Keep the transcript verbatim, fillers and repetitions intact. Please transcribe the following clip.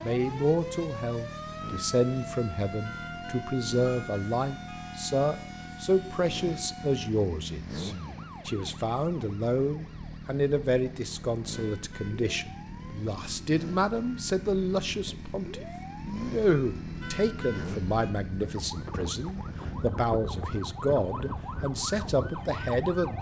May immortal health descend from heaven to preserve a life, sir, so precious as yours is. She was found alone and in a very disconsolate condition. Blasted, madam, said the luscious pontiff. No, taken from my magnificent prison, the bowels of his God, and set up at the head of a